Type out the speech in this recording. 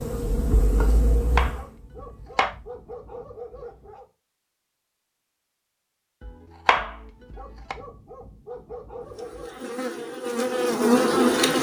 (no speech)